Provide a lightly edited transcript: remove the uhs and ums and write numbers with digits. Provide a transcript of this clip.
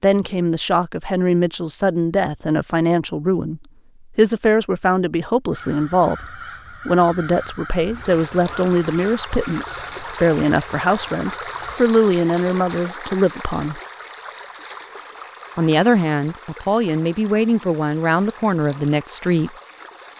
Then came the shock of Henry Mitchell's sudden death and of financial ruin. His affairs were found to be hopelessly involved. When all the debts were paid, there was left only the merest pittance, barely enough for house rent, for Lillian and her mother to live upon. On the other hand, Apollyon may be waiting for one round the corner of the next street.